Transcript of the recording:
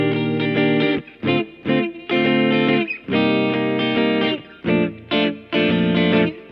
(no speech)